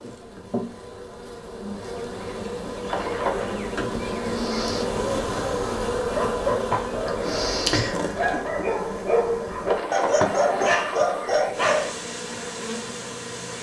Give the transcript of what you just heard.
(no speech)